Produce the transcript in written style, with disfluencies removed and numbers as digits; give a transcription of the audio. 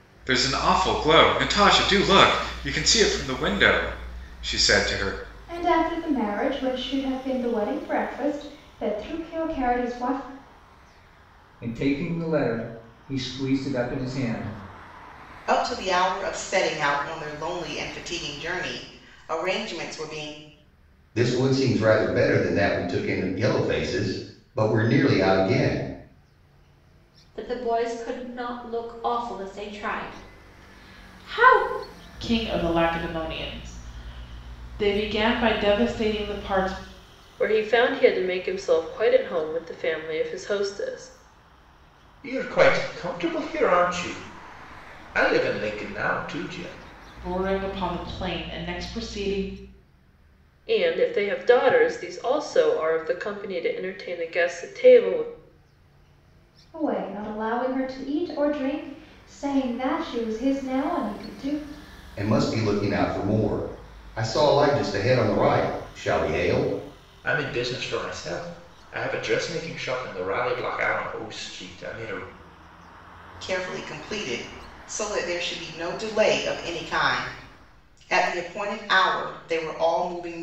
"There's an awful glow. Natasha, do look! You can see it from the window," she said to her. And after the marriage, which should have been the wedding breakfast, Petruchio carried his wife. And taking the letter, he squeezed it up in his hand. Up to the hour of setting out on their lonely and fatiguing journey, arrangements were being... This wood seems rather better than that we took in Yellowface's, but we're nearly out again. But the boys could not look awful as they tried. How? King of the Lacedaemonians. They began by devastating the parts where he found he had to make himself quite at home with the family of his hostess. You're quite comfortable here, aren't you? I live in Lincoln now, too, Jim. Bordering upon the plain and next proceeding. And if they have daughters, these also are of the company to entertain the guests at table. Away, not allowing her to eat or drink, saying that she was his now and he could do. And must be looking out for more. I saw a light just ahead on the right. Shall we hail? I'm in business for myself. I have a dressmaking shop in the Raleigh block out on Oak Street. I made a... Carefully completed, so that there should be no delay of any kind. At the appointed hour, they were all moving